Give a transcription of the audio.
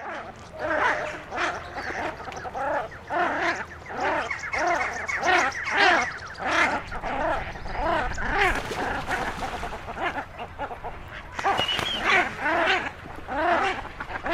(no speech)